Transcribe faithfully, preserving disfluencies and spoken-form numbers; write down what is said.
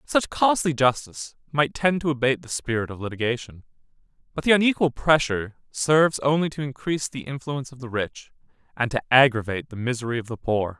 Such costly justice might tend to abate the spirit of litigation, but the unequal pressure serves only to increase the influence of the rich and to aggravate the misery of the poor.